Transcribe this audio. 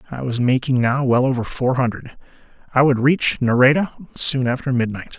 I was making now well over 400. I would reach Nareda soon after midnight.